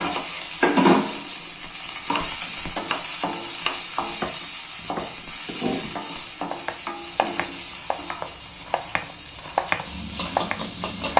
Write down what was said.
(no speech)